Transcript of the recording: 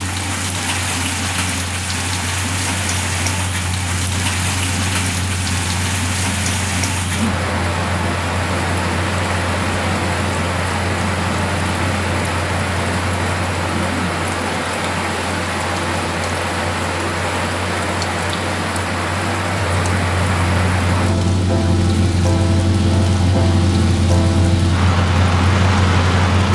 (no speech)